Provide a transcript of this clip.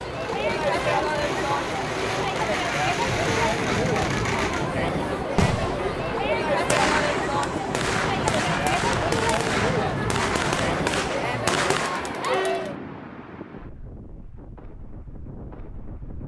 (no speech)